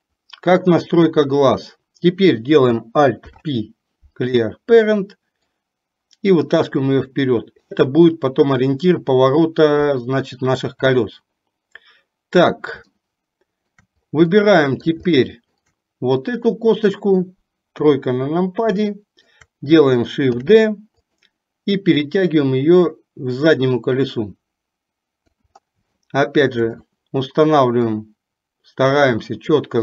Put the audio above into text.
как настройка глаз. Теперь делаем Alt-P Clear Parent и вытаскиваем ее вперед. Это будет потом ориентир поворота, значит, наших колес. Так, выбираем теперь вот эту косточку, тройка на нампаде, делаем Shift-D и перетягиваем ее к заднему колесу. Опять же, устанавливаем, стараемся четко